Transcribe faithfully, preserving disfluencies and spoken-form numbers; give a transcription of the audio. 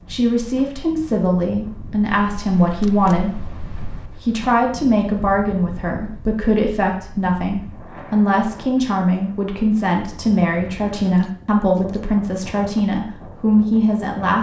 She received him civilly and asked him what he wanted. He tried to make a bargain with her, but could effect nothing, unless King Charming would consent to marry Troutina Temple with the Princess Troutina, whom he has at last